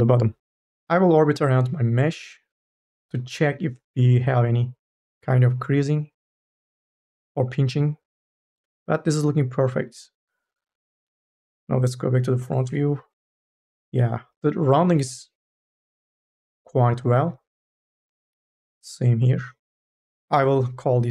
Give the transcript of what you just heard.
the bottom. I will orbit around my mesh to check if we have any kind of creasing or pinching, but this is looking perfect. Now let's go back to the front view. Yeah, the rounding is quite well. Same here. I will call this